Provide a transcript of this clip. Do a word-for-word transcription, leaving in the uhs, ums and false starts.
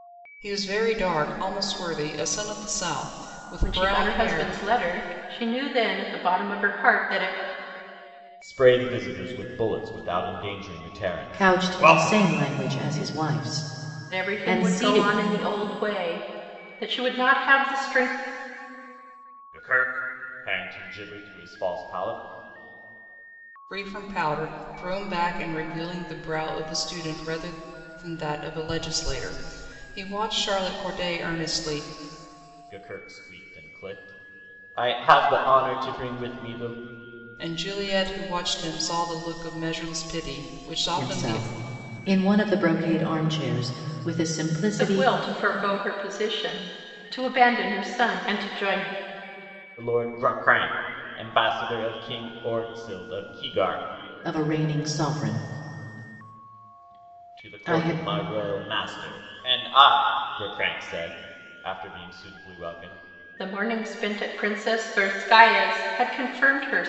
He was very dark, almost swarthy, a son of the South, with when brown hair. When she got her husband's letter, she knew then at the bottom of her heart that it... Spray the visitors with bullets without endangering the Terran. Couched in the same language as his wife's. Everything and would go on in the old way. That she would not have the strength... The Kirk, Harrington gibbered through his false palate. Free from powder, thrown back and revealing the brow of the student rather than that of a legislator. He watched Charlotte Corday earnestly. Gurkirk squeaked and clicked. I have the honor to bring with me the... And Juliet, who watched him, saw the look of measureless pity, which softened himself. In one of the brocade armchairs, with a simplicity... The will to forego her position, to abandon her son, and to join her. The Lord Crank, ambassador of King Orgsild of Keegar. Of a reigning sovereign. To the court had... of my royal master. And I, Gurkrank said, after being suitably welcomed. The morning spent at Princess Thorskaya's had confirmed her